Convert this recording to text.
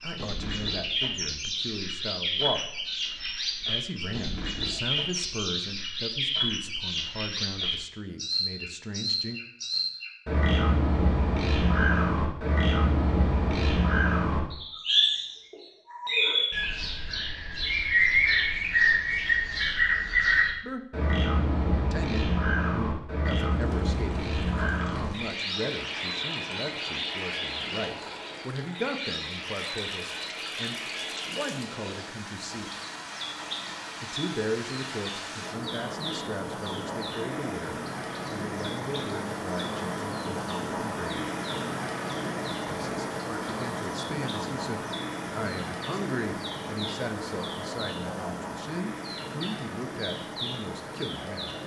I ought to know that figure and peculiar style of walk. As he ran, the sound of his spurs and of his boots upon the hard ground of the street made a strange jingle. Nothing ever escaped me. How much redder Lucine's left cheek was than his right. What have you got then? Inquired Porthos. And why do you call it a country seat? The two bearers of the corpse had unfastened the straps by which they carried the litter, and were letting go of the bride gently to the common grave. Francis began to expand as he said, I am hungry, and he sat himself beside Madame Truchen, whom he looked at in the most killing manner.